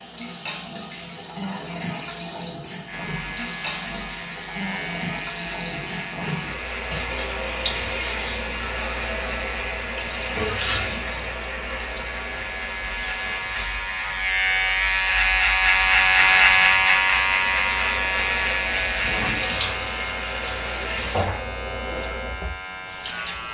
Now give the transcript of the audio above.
(no speech)